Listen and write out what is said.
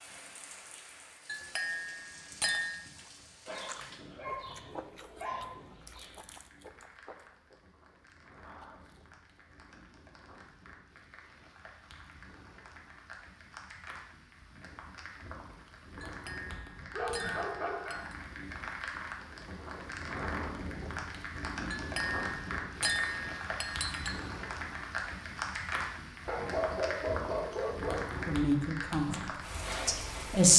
Make it comfortable. As